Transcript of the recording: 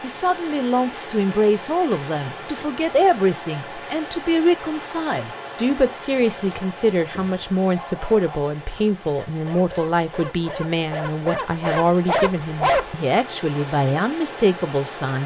He suddenly longed to embrace all of them, to forget everything, and to be reconciled. Do you but seriously consider how much more insupportable and painful an immortal life would be to man than what I have already given him? He actually, by unmistakable signs,